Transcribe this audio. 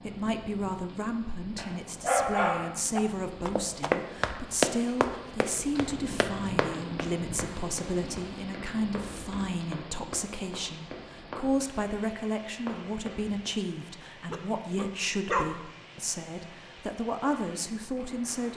It might be rather rampant in its display and savour of boasting, but still they seem to defy the old limits of possibility in a kind of fine intoxication, caused by the recollection of what had been achieved and what yet should be. Said that there were others who thought in so